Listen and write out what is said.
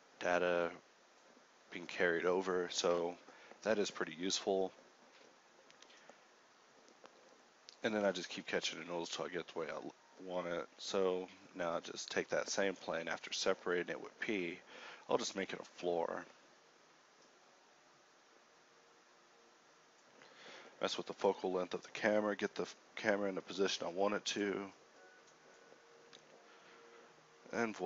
data being carried over, so that is pretty useful. And then I just keep catching the noodles till I get the way I want it. So now I just take that same plane after separating it with P, I'll just make it a floor. Mess with the focal length of the camera, get the camera in the position I want it to, and voila.